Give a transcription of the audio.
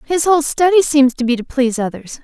His whole study seems to be to please others.